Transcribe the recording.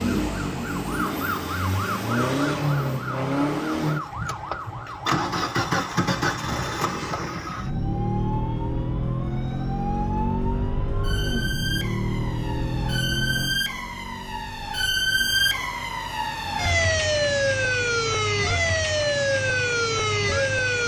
(no speech)